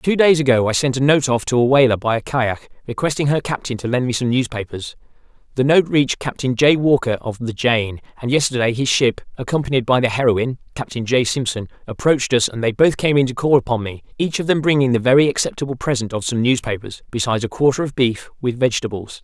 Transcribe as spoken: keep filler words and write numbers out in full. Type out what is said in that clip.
Two days ago I sent a note off to a whaler by a kayak requesting her captain to lend me some newspapers. The note reached Captain J. Walker of the Jane, and yesterday his ship, accompanied by the heroine, Captain J. Simpson, approached us and they both came in to call upon me, each of them bringing the very acceptable present of some newspapers, besides a quarter of beef with vegetables.